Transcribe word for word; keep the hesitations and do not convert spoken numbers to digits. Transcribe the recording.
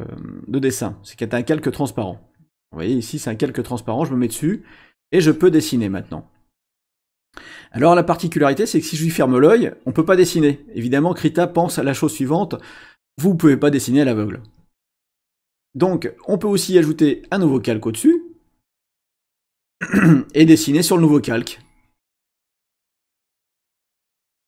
de dessin. C'est qu'il y a un calque transparent. Vous voyez ici, c'est un calque transparent, je me mets dessus et je peux dessiner maintenant. Alors la particularité, c'est que si je lui ferme l'œil, on ne peut pas dessiner. Évidemment, Krita pense à la chose suivante, vous ne pouvez pas dessiner à l'aveugle. Donc, on peut aussi ajouter un nouveau calque au-dessus et dessiner sur le nouveau calque.